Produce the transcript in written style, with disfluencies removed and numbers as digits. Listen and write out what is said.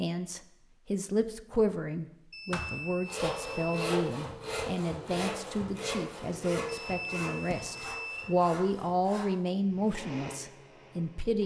hands, his lips quivering with the words that spelled ruin, and advanced to the chief as though expecting arrest, while we all remained motionless in pity.